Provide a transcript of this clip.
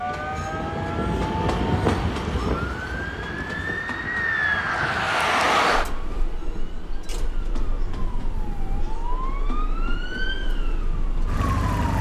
(no speech)